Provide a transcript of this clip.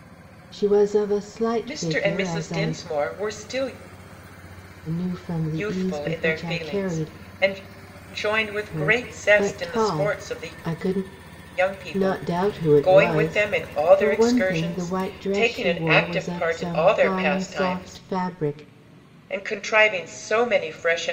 She was of a slight figure, Mr. and Mrs. Dinsmore were still knew from the youthful in their feelings, and joined with great zest in the sports of the young people, not doubt who it going with them in all their excursions, taking an active part in all their pastimes, and contriving so many fresh